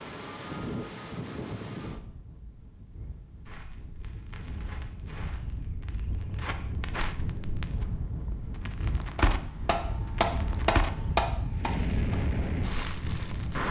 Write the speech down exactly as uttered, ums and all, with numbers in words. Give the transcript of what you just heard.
(no speech)